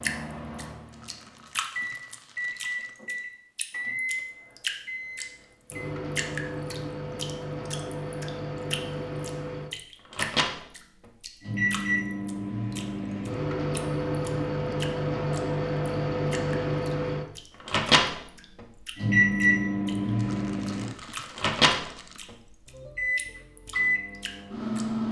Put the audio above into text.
(no speech)